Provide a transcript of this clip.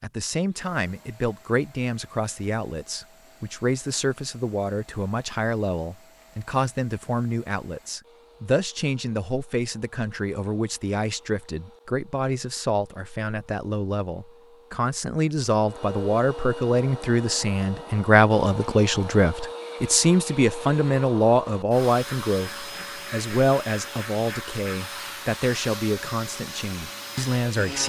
At the same time, it built great dams across the outlets, which raised the surface of the water to a much higher level and caused them to form new outlets, thus changing the whole face of the country over which the ice drifted. Great bodies of salt are found at that low level, constantly dissolved by the water percolating through the sand and gravel of the glacial drift. It seems to be a fundamental law of all life and growth, as well as of all decay, that there shall be a constant change. These lands are